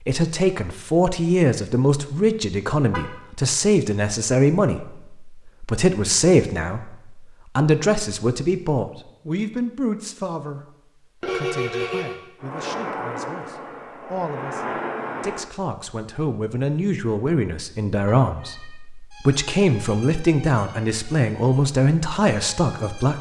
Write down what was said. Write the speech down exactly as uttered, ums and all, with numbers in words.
It had taken forty years of the most rigid economy to save the necessary money. But it was saved now, and the dresses were to be bought. We've been brutes, father, continued Johann with a shake in his voice. All of us. Dick's clerks went home with an unusual weariness in their arms, which came from lifting down and displaying almost their entire stock of black